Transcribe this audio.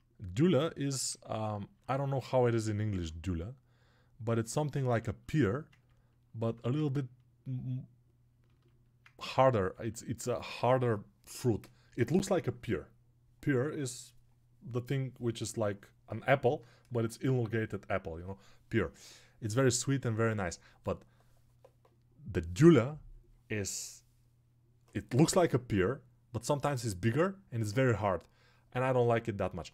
Dula is, I don't know how it is in English, dula, but it's something like a pier, but a little bit harder. It's a harder fruit. It looks like a pear. Pear is the thing which is like an apple, but it's elongated apple, you know, pear. It's very sweet and very nice, but the dula is, it looks like a pear, but sometimes it's bigger and it's very hard, and I don't like it that much.